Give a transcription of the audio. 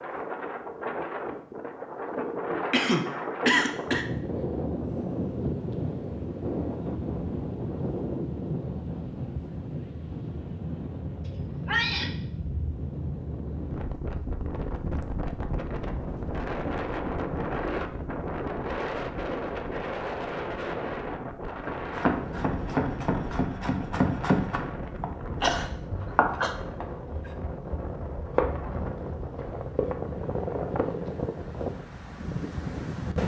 (no speech)